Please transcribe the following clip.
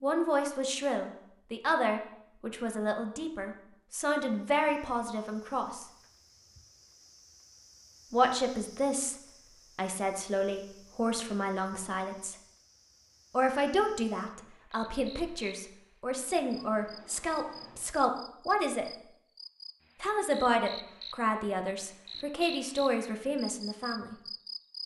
One voice was shrill. The other, which was a little deeper, sounded very positive and cross. "What ship is this?" I said slowly, hoarse from my long silence. "Or if I don't do that, I'll paint pictures, or sing, or sculpt. What is it?" "Tell us about it," cried the others, for Katie's stories were famous in the family.